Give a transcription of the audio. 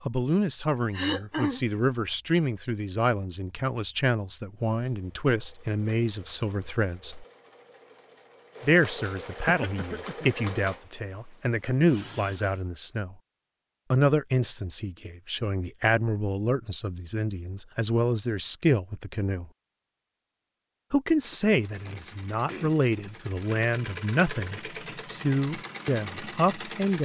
A balloonist hovering here would see the river streaming through these islands in countless channels that wind and twist in a maze of silver threads. There, sir, is the paddle he used, if you doubt the tale, and the canoe lies out in the snow. Another instance he gave, showing the admirable alertness of these Indians, as well as their skill with the canoe. Who can say that it is not related to the land of nothing, to, up and down?